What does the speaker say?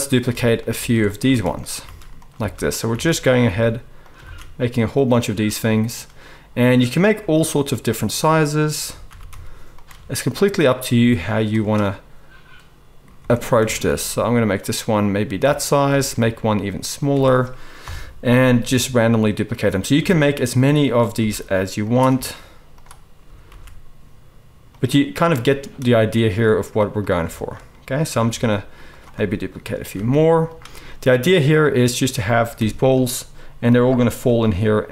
duplicate a few of these ones like this. So we're just going ahead, making a whole bunch of these things, and you can make all sorts of different sizes. It's completely up to you how you want to approach this. So I'm going to make this one maybe that size, make one even smaller, and just randomly duplicate them. So you can make as many of these as you want, but you kind of get the idea here of what we're going for. Okay, so I'm just going to maybe duplicate a few more. The idea here is just to have these balls, and they're all going to fall in here